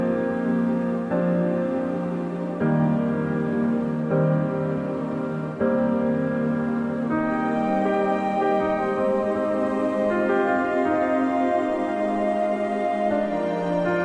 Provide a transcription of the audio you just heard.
(no speech)